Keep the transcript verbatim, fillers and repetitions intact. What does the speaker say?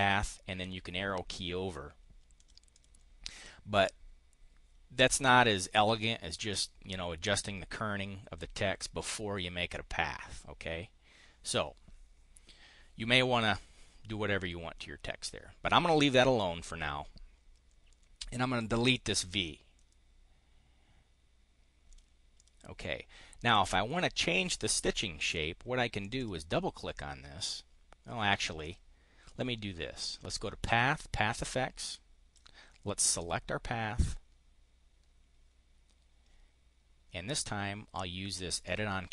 path, and then you can arrow key over. But that's not as elegant as just, you know, adjusting the kerning of the text before you make it a path. Okay, so you may want to do whatever you want to your text there, but I'm going to leave that alone for now, and I'm going to delete this V. Okay, now if I want to change the stitching shape, what I can do is double click on this. Oh, actually, let me do this. Let's go to Path, Path Effects. Let's select our path, and this time I'll use this Edit on